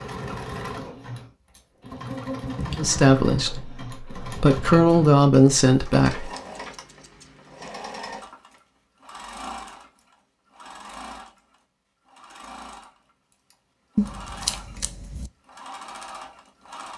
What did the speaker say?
established, but Colonel Dobbin sent back.